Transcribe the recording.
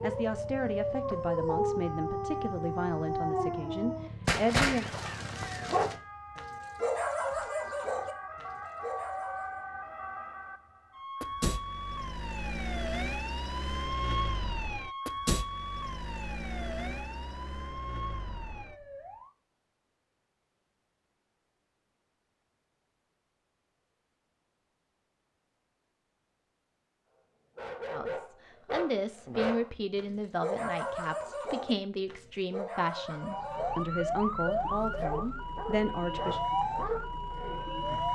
As the austerity affected by the monks made them particularly violent on this occasion, and this, being repeated in the velvet nightcaps, became the extreme of fashion. Under his uncle, Aldhelm, then Archbishop